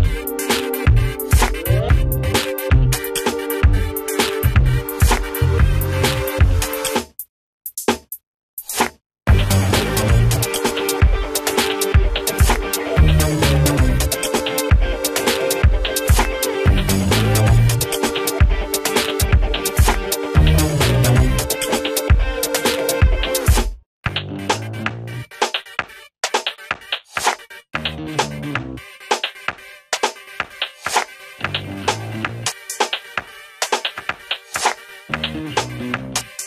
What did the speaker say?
(no speech)